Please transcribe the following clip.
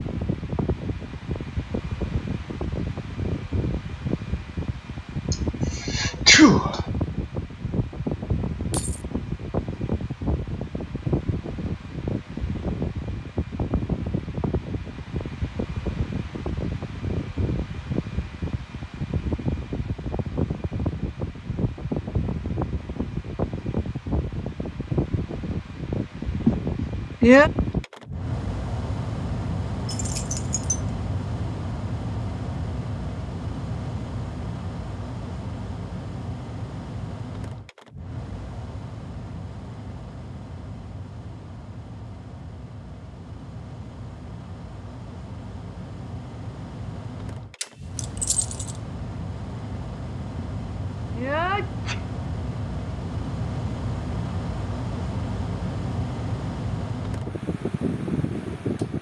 Phew. Yeah. Yeah.